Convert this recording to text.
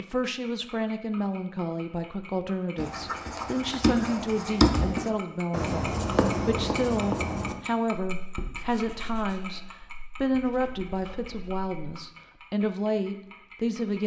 First she was frantic and melancholy by quick alternatives, then she sunk into a deep and settled melancholy, which still, however, has at times been interrupted by fits of wildness, and of late these have again